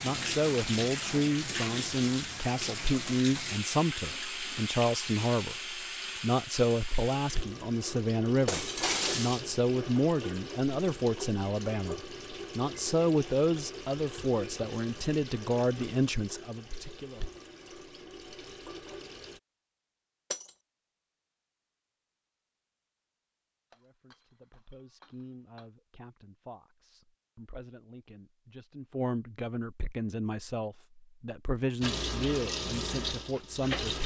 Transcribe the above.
Not so with Moultrie, Johnson, Castle Pinckney, and Sumter in Charleston Harbor. Not so with Pulaski on the Savannah River. Not so with Morgan and other forts in Alabama. Not so with those other forts that were intended to guard the entrance of a particular reference to the proposed scheme of Captain Fox from President Lincoln just informed Governor Pickens and myself that provisions will be sent to Fort Sumter